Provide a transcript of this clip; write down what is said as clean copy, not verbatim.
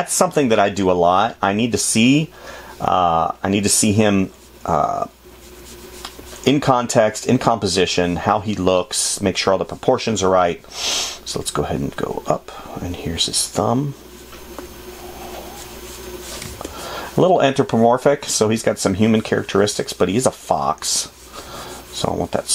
that's something that I do a lot. I need to see him in context, in composition, how he looks, make sure all the proportions are right. So let's go ahead and go up, and here's his thumb. A little anthropomorphic, so he's got some human characteristics, but he's a fox. So I want that